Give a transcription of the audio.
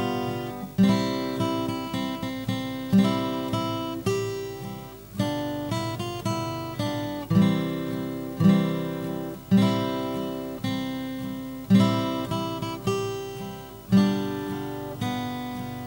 (no speech)